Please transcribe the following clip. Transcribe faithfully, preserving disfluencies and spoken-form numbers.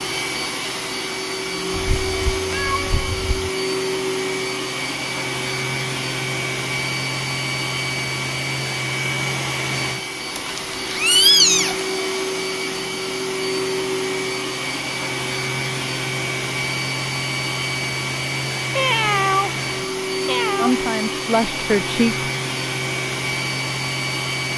Sometimes flushed her cheek.